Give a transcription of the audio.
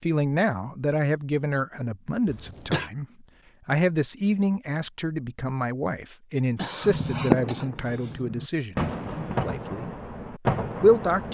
Feeling now that I have given her an abundance of time, I have this evening asked her to become my wife and insisted that I was entitled to a decision. Playfully. Will Dr.